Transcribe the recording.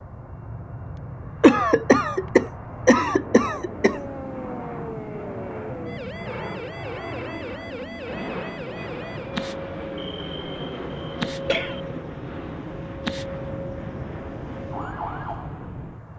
(no speech)